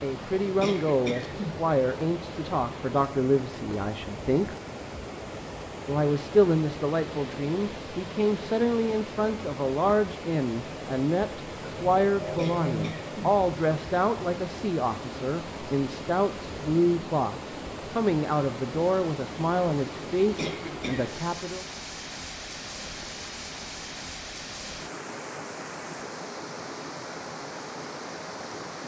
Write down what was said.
A pretty rum go, as the squire ain't to talk for Dr. Livesey, I should think. While I was still in this delightful dream, we came suddenly in front of a large inn, and met Squire Trelawney, all dressed out like a sea officer, in stout blue cloth, coming out of the door with a smile on his face and a capital...